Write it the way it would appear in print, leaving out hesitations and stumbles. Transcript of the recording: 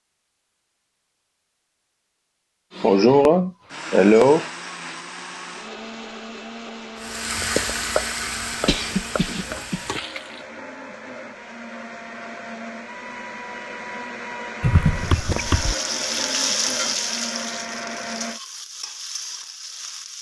Bonjour, hello,